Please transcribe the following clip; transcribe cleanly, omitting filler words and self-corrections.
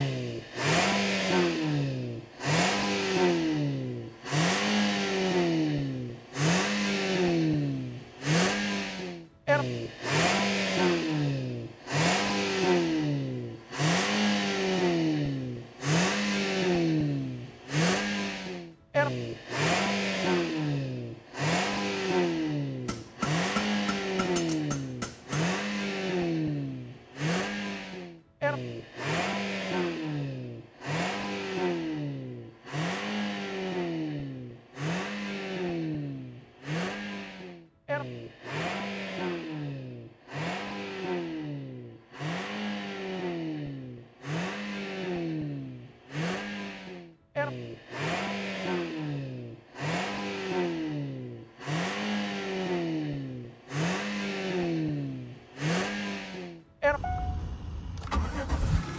(no speech)